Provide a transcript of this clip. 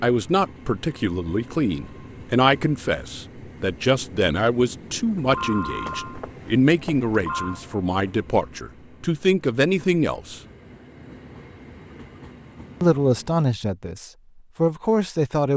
I was not particularly clean, and I confess that just then I was too much engaged in making arrangements for my departure to think of anything else. A little astonished at this, for of course they thought it